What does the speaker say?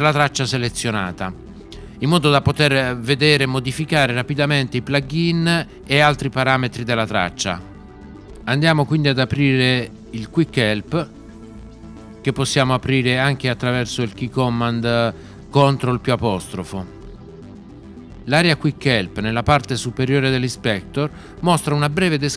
la traccia selezionata, in modo da poter vedere e modificare rapidamente i plugin e altri parametri della traccia. Andiamo quindi ad aprire il Quick Help, che possiamo aprire anche attraverso il key command Ctrl+. L'area Quick Help nella parte superiore dell'Inspector mostra una breve descrizione